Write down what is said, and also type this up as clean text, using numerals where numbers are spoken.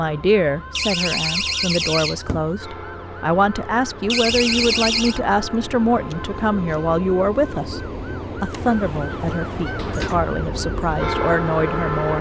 "My dear," said her aunt when the door was closed, "I want to ask you whether you would like me to ask Mr. Morton to come here while you are with us." A thunderbolt at her feet could hardly have surprised or annoyed her more.